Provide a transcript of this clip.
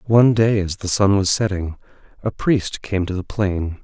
One day, as the sun was setting, a priest came to the plain.